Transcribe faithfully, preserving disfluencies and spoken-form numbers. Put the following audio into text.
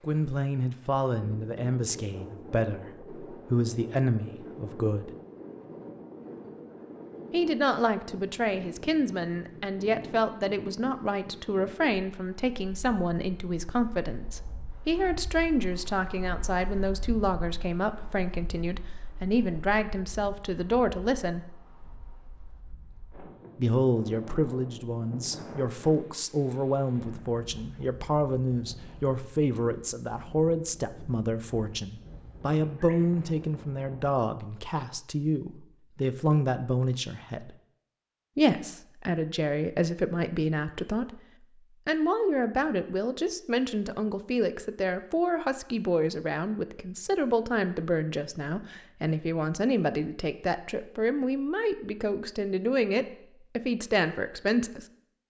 Gwynplaine had fallen into the ambuscade of Better, who was the enemy of good. He did not like to betray his kinsman, and yet felt that it was not right to refrain from taking some one into his confidence. He heard strangers talking outside when those two loggers came up, Frank continued, and even dragged himself to the door to listen. Behold your privileged ones, your folks overwhelmed with fortune, your parvenus, your favourites of that horrid stepmother Fortune. By a bone taken from their dog and cast to you, they have flung that bone at your head. Yes, added Jerry, as if it might be an afterthought. And while you're about it, Will, just mention to Uncle Felix that there are four husky boys around with considerable time to burn just now, and if he wants anybody to take that trip for him, we might be coaxed into doing it, if he'd stand for expenses.